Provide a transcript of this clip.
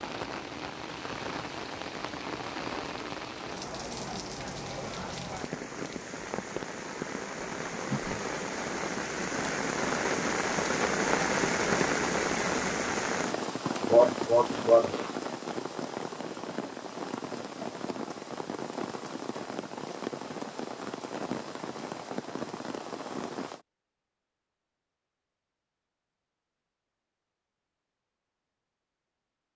What?